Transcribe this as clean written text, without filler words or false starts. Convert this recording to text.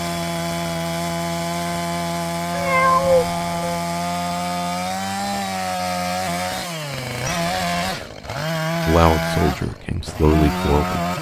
The loud soldier came slowly forward.